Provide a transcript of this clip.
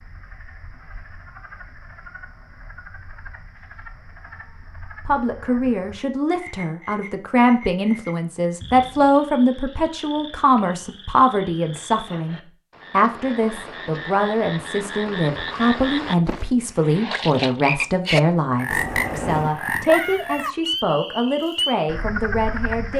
Public career should lift her out of the cramping influences that flow from the perpetual commerce of poverty and suffering. After this, the brother and sister lived happily and peacefully for the rest of their lives. Marcella, taking as she spoke a little tray from the red-haired